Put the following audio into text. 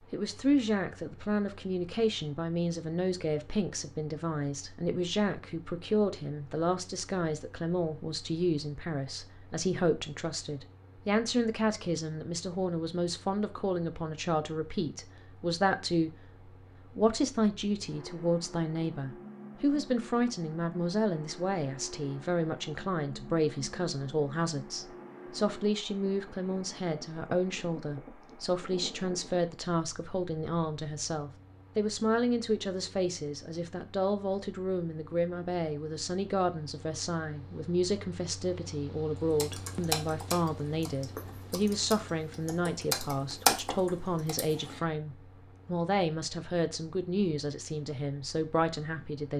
It was through Jacques that the plan of communication by means of a nosegay of pinks had been devised, and it was Jacques who procured him the last disguise that Clement was to use in Paris, as he hoped and trusted. The answer in the catechism that Mr. Horner was most fond of calling upon a child to repeat was that to "What is thy duty towards thy neighbour?" "Who has been frightening mademoiselle in this way?" asked he, very much inclined to brave his cousin at all hazards. Softly she moved Clement's head to her own shoulder. Softly she transferred the task of holding the arm to herself. They were smiling into each other's faces, as if that dull vaulted room in the grim Abbaye were the sunny gardens of Versailles, with music and festivity all abroad, trembling by far than they did, for he was suffering from the night he had passed, which told upon his aged frame, while they must have heard some good news, as it seemed to him, so bright and happy did they